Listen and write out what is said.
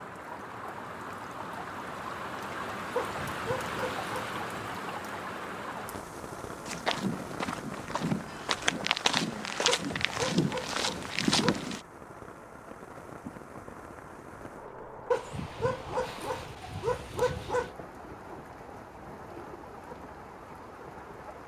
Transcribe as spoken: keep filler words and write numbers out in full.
(no speech)